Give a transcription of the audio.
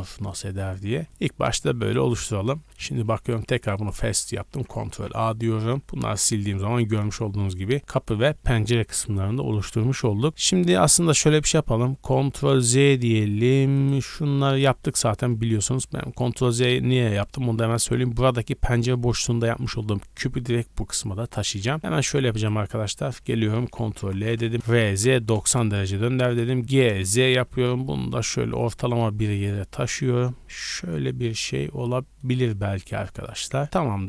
nasıl eder diye. İlk başta böyle oluşturalım. Şimdi bakıyorum tekrar bunu fast yaptım. Ctrl A diyorum. Bunları sildiğim zaman görmüş olduğunuz gibi kapı ve pencere kısımlarını da oluşturmuş olduk. Şimdi aslında şöyle bir şey yapalım. Ctrl Z diyelim. Şunları yaptık zaten biliyorsunuz. Ben Ctrl Z niye yaptım onu da hemen söyleyeyim. Buradaki pencere boşluğunda yapmış olduğum küpü direkt bu kısma da taşıyacağım. Hemen şöyle yapacağım arkadaşlar. Geliyorum Ctrl L dedim. RZ 90 derece dönder dedim. G Z yapıyorum. Bunu da şöyle ortalama bir yere taşıyorum. Şöyle bir şey olabilir belki arkadaşlar. Tamamdır.